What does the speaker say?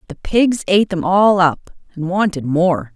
The pigs ate them all up and wanted more.